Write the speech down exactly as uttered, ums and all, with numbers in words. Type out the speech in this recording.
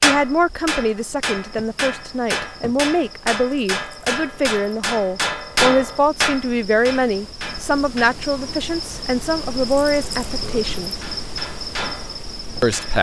He had more company the second than the first night, and will make, I believe, a good figure in the whole, though his faults seem to be very many, some of natural deficience, and some of laborious affectation. First